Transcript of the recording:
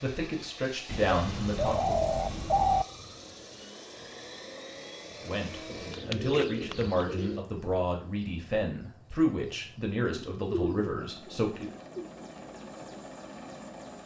The thicket stretched down from the top went, until it reached the margin of the broad, reedy fen, through which the nearest of the little rivers soaked